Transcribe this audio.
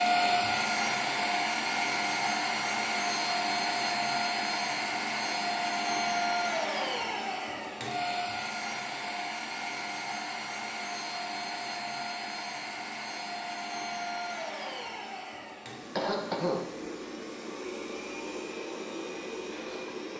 (no speech)